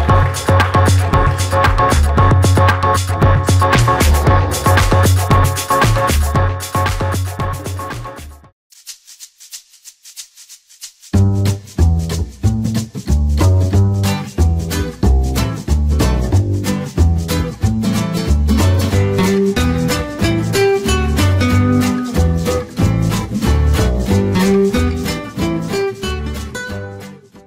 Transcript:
(no speech)